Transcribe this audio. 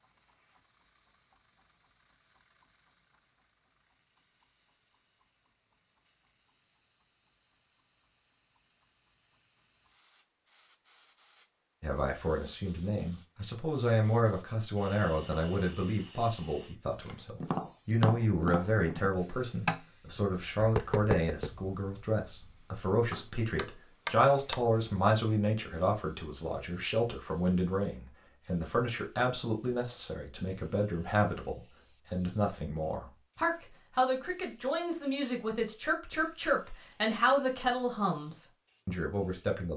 Have I for an assumed name? I suppose I am more of a cuss to one arrow than I would have believed possible, he thought to himself. You know you were a very terrible person, a sort of Charlotte Corday in a schoolgirl's dress, a ferocious patriot. Giles Toller's miserly nature had offered to his lodger shelter from wind and rain, and the furniture absolutely necessary to make a bedroom habitable, and nothing more. Hark! How the cricket joins the music with its chirp, chirp, chirp, and how the kettle hums. Overstepping the